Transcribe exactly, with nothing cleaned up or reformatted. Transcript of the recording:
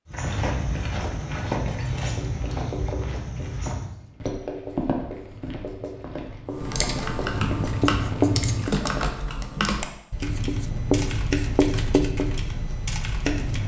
(no speech)